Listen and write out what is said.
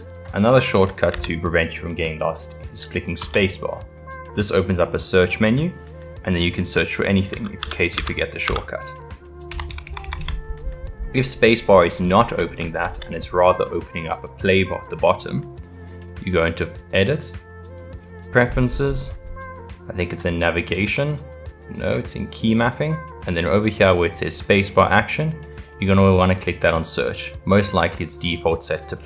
Another shortcut to prevent you from getting lost is clicking spacebar. This opens up a search menu, and then you can search for anything in case you forget the shortcut. If spacebar is not opening that and it's rather opening up a play bar at the bottom, you go into Edit, Preferences, I think it's in Navigation, no, it's in Key Mapping, and then over here where it says Spacebar Action, you're going to want to click that on Search. Most likely it's default set to